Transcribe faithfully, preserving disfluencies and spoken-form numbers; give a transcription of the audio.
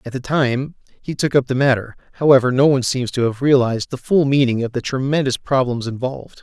At the time, he took up the matter. However, no one seems to have realized the full meaning of the tremendous problems involved.